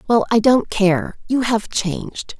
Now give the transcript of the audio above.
Well, I don't care. You have changed.